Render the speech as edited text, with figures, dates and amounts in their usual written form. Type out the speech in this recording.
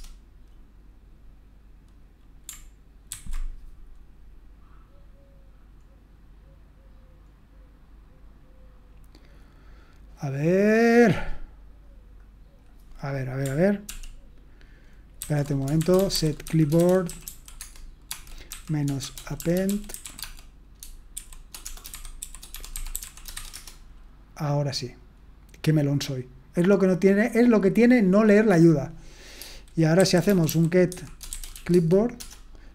A ver. Espérate un momento. Set clipboard. Menos append. Ahora sí. Qué melón soy. Es lo que no tiene, es lo que tiene no leer la ayuda. Y ahora si hacemos un get clipboard,